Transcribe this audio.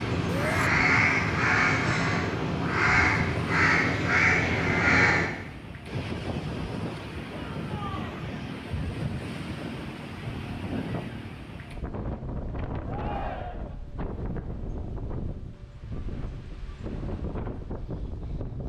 (no speech)